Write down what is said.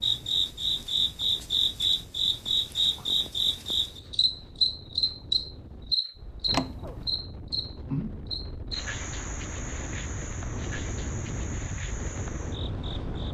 (no speech)